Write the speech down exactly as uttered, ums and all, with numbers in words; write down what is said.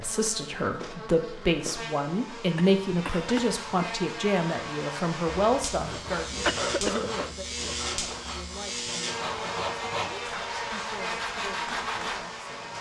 assisted her, the base one, in making a prodigious quantity of jam that year from her well-stocked garden.